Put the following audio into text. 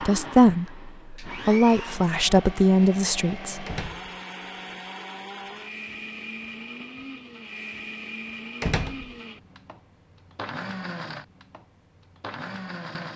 Just then, a light flashed up at the end of the streets.